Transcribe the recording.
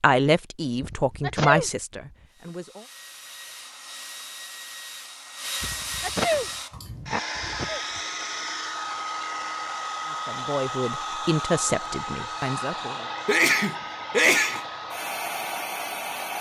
I left Eve talking to my sister and was all... From boyhood intercepted me. Time's up.